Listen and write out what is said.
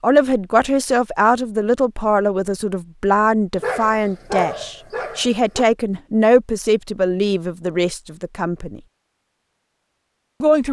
Olive had got herself out of the little parlour with a sort of blind, defiant dash. She had taken no perceptible leave of the rest of the company. "I'm going to